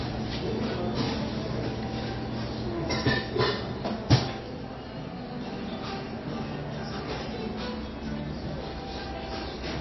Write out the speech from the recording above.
(no speech)